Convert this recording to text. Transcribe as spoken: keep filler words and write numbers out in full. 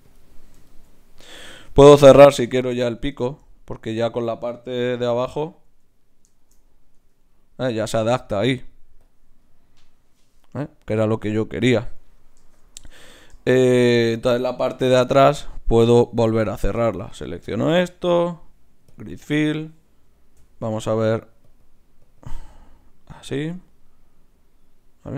Puedo cerrar si quiero ya el pico, porque ya con la parte de abajo eh, ya se adapta ahí, eh, que era lo que yo quería. Eh, entonces la parte de atrás puedo volver a cerrarla. Selecciono esto, Grid Fill, vamos a ver así.